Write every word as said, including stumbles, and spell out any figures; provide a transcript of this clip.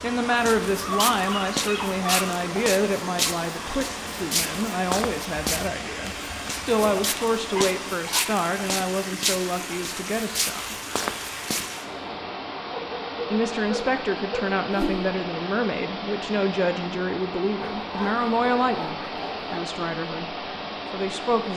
In the matter of this lime, I certainly had an idea that it might lie betwixt two men. I always had that idea. Still, I was forced to wait for a start, and I wasn't so lucky as to get a start. Mister Inspector could turn out nothing better than a mermaid, which no judge and jury would believe in. Maramoya Lightning, asked Riderhood, for they spoke as